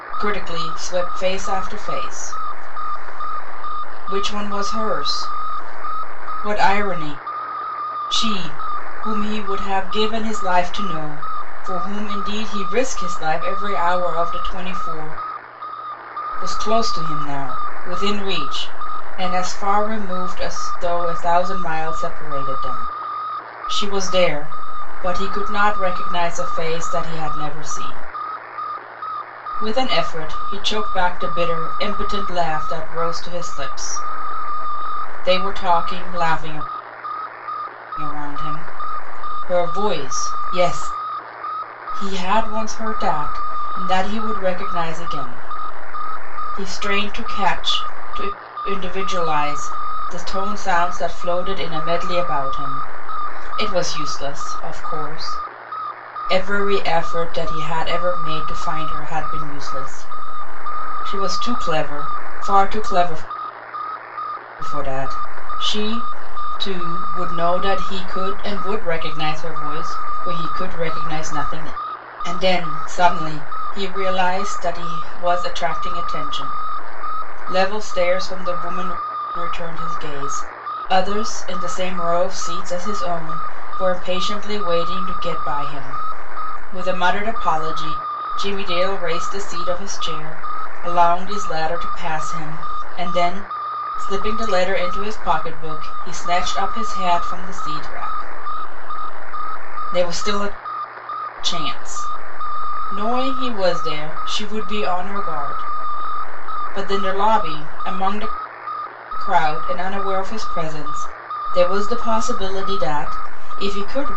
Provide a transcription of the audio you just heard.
critically swept face after face. Which one was hers? What irony! She, whom he would have given his life to know, for whom indeed he risked his life every hour of the 24, was close to him now, within reach, and as far removed as though 1,000 miles separated them. She was there, but he could not recognize a face that he had never seen. With an effort, he choked back the bitter, impotent laugh that rose to his lips. They were talking, laughing around him. Her voice, yes, he had once heard that, and that he would recognize again. He strained to catch, to individualize, the tone sounds that floated in a medley about him. It was useless, of course. Every effort that he had ever made to find her had been useless. She was too clever, far too clever for that. She, too, would know that he could and would recognize her voice, where he could recognize nothing. And then, suddenly, he realized that he was attracting attention. Level stares from the woman returned his gaze. Others, in the same row of seats as his own, were impatiently waiting to get by him. With a muttered apology, Jimmie Dale raised the seat of his chair, allowing his ladder to pass him, and then, slipping the letter into his pocketbook, he snatched up his hat from the seat rack. There was still a chance. Knowing he was there, she would be on her guard. But in the lobby, among the crowd and unaware of his presence, there was the possibility that, if he could